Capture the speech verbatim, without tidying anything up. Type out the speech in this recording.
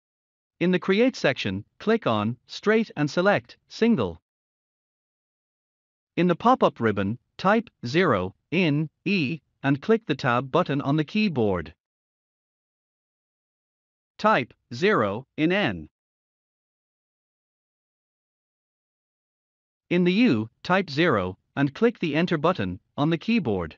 In the Create section, click on Straight and select Single. In the pop-up ribbon, type zero in E and click the Tab button on the keyboard. Type zero in N. In the U, type zero and click the Enter button on the keyboard.